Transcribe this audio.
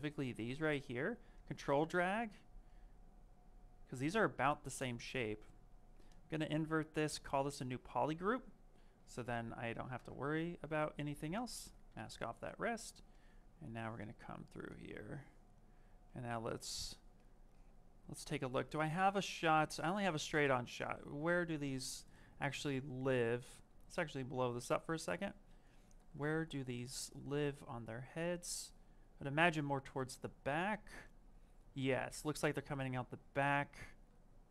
specifically these right here, control drag, because these are about the same shape. I'm going to invert this, call this a new poly group, so then I don't have to worry about anything else. Mask off that rest, and now we're going to come through here. And now let's take a look. Do I have a shot? I only have a straight on shot. Where do these actually live? Let's actually blow this up for a second. Where do these live on their heads? I'd imagine more towards the back. Yes, looks like they're coming out the back.